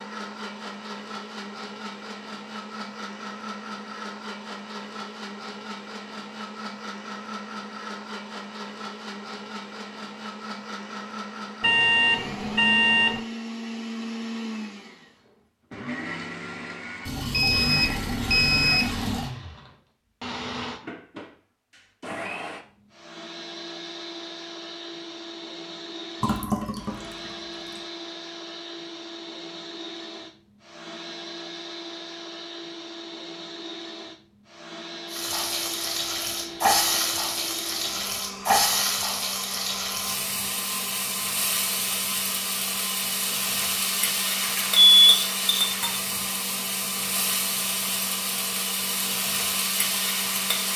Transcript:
(no speech)